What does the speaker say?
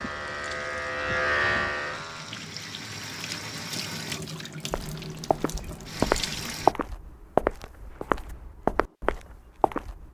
(no speech)